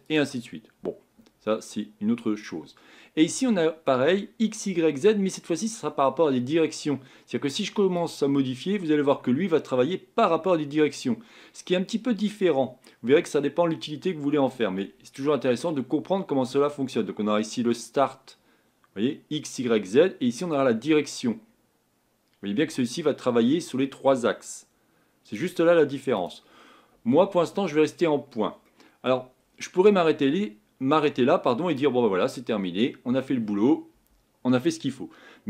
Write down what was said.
et ainsi de suite. Bon, ça c'est une autre chose. Et ici on a pareil, X, Y, Z, mais cette fois-ci ce sera par rapport à des directions. C'est-à-dire que si je commence à modifier, vous allez voir que lui va travailler par rapport à des directions. Ce qui est un petit peu différent. Vous verrez que ça dépend de l'utilité que vous voulez en faire, mais c'est toujours intéressant de comprendre comment cela fonctionne. Donc on aura ici le start, vous voyez, X, Y, Z, et ici on aura la direction. Vous voyez bien que celui-ci va travailler sur les 3 axes. C'est juste là la différence. Moi pour l'instant je vais rester en point. Alors je pourrais m'arrêter là, et dire bon ben voilà, c'est terminé, on a fait le boulot, on a fait ce qu'il faut.